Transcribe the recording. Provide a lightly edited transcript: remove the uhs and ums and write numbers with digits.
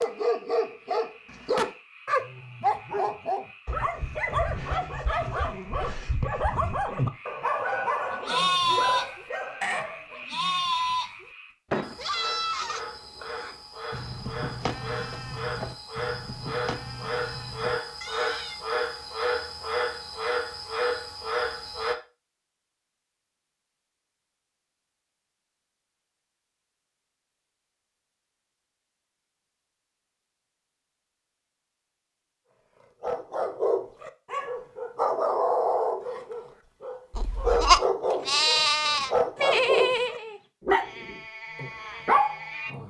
(no speech)